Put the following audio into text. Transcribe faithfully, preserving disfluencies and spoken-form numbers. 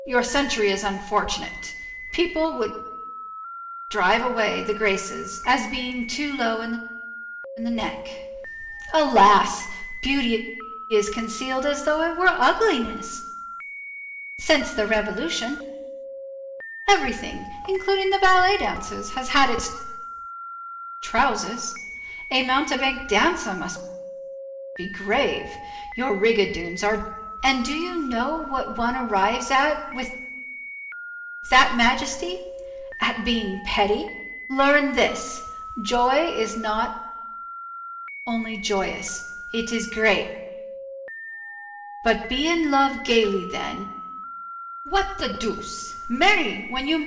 Your century is unfortunate. People would drive away the Graces as being too low in the, in the neck. Alas! Beauty is concealed as though it were ugliness. Since the Revolution, everything, including the ballet dancers, has had its trousers. A mountebank dancer must be grave. Your rigadoons are... And do you know what one arrives at with that majesty? At being petty? Learn this. Joy is not only joyous, it is great. But be in love gaily then. What the deuce? Marry, when you